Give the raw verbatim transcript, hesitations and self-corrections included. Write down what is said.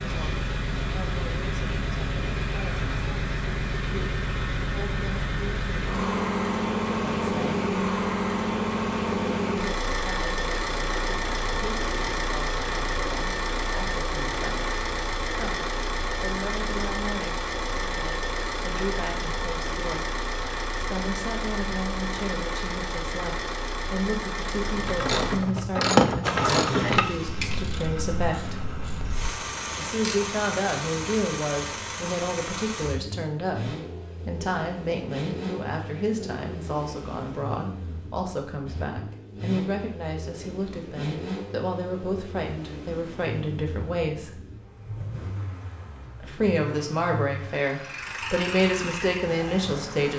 drew back and closed the door. Stella sat down again in the chair that she had just left, and looked at the two people whom the siren had introduced to Crane's effect. As soon as we found out who it really was, we had all the particulars turned up. In time, Maitland, who after his time has also gone abroad, also comes back, and he recognized as he looked at them that while they were both frightened, they were frightened in different ways. Free over this Marbury affair, but he made his mistake in the initial stages